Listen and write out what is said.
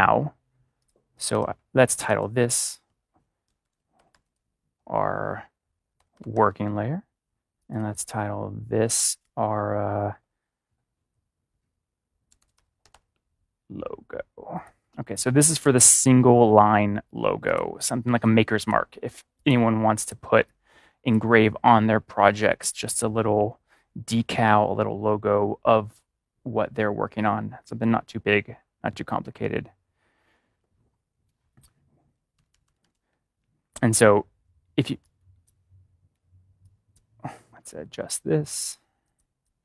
now. So let's title this our working layer, and let's title this our logo. Okay, so this is for the single line logo, something like a maker's mark. If anyone wants to put engrave on their projects, just a little decal, a little logo of what they're working on, something not too big, not too complicated. And so if you, let's adjust this.